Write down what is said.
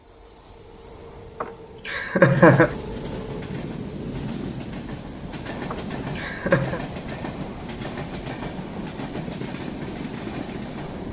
(no speech)